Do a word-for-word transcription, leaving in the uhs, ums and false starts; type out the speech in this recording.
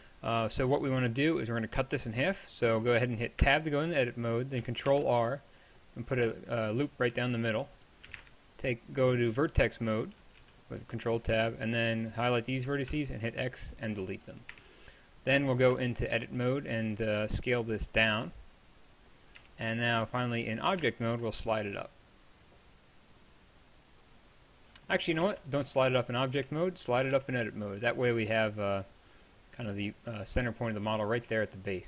Uh, so what we want to do is we're going to cut this in half. So go ahead and hit Tab to go into edit mode, then Control R, and put a uh, loop right down the middle. Take go to vertex mode with Control Tab, and then highlight these vertices and hit X and delete them. Then we'll go into edit mode and uh, scale this down. And now finally in object mode we'll slide it up. Actually, you know what? Don't slide it up in object mode, slide it up in edit mode. That way we have uh, kind of the uh, center point of the model right there at the base.